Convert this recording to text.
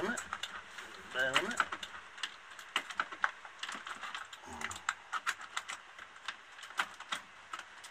(no speech)